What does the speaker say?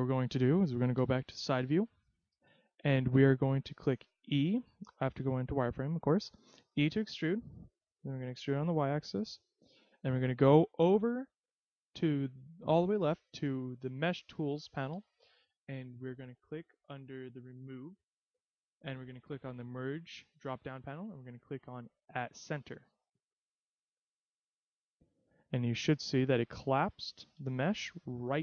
What we're going to do is we're going to go back to side view, and we are going to click E. I have to go into wireframe, of course. E to extrude. Then we're going to extrude on the y-axis, and we're going to go over to all the way left to the Mesh Tools panel, and we're going to click under the Remove, and we're going to click on the Merge drop-down panel, and we're going to click on At Center. And you should see that it collapsed the mesh right